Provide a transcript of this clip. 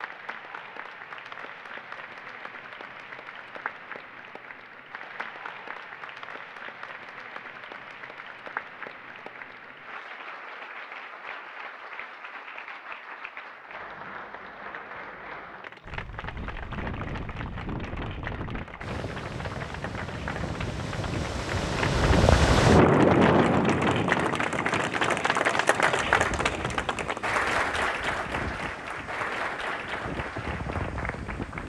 (no speech)